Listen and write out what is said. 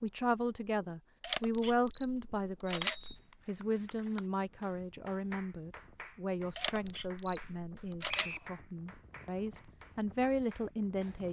We travelled together. We were welcomed by the great. His wisdom and my courage are remembered, where your strength, O white men, is forgotten, raised, and very little indentation